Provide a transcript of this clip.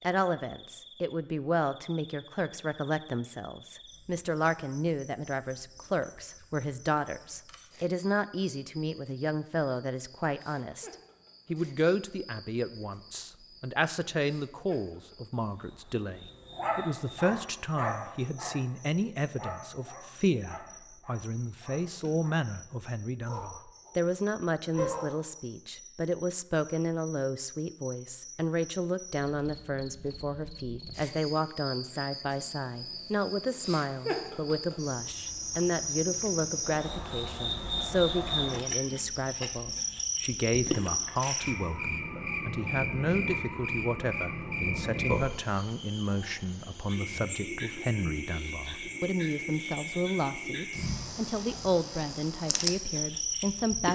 At all events, it would be well to make your clerks recollect themselves. Mr. Larkin knew that Medraver's clerks were his daughters. It is not easy to meet with a young fellow that is quite honest. He would go to the Abbey at once and ascertain the cause of Margaret's delay. It was the first time he had seen any evidence of fear, either in the face or manner of Henry Dunbar. There was not much in this little speech, but it was spoken in a low, sweet voice, and Rachel looked down on the ferns before her feet as they walked on side by side, not with a smile, but with a blush, and that beautiful look of gratification, so becoming and indescribable. She gave him a hearty welcome, and he had no difficulty whatever in setting her tongue in motion upon the subject of Henry Dunbar. Would amuse themselves with lawsuits until the old Brandon type reappeared in some